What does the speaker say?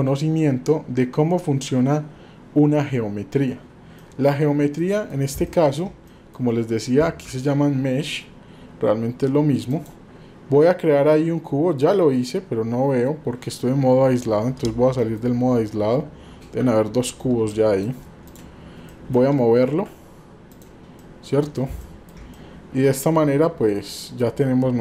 conocimiento de cómo funciona una geometría. La geometría en este caso, como les decía, aquí se llaman mesh, realmente es lo mismo. Voy a crear ahí un cubo, ya lo hice, pero no veo porque estoy en modo aislado, entonces voy a salir del modo aislado. Deben haber 2 cubos ya ahí. Voy a moverlo, ¿cierto? Y de esta manera pues ya tenemos